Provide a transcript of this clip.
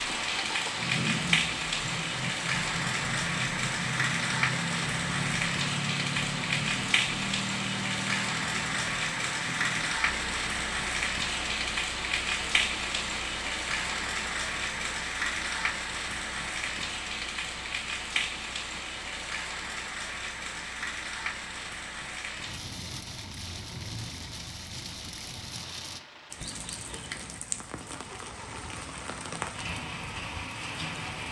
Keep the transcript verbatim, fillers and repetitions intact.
(no speech)